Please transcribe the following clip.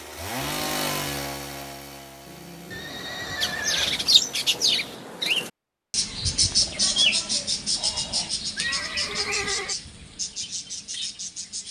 (no speech)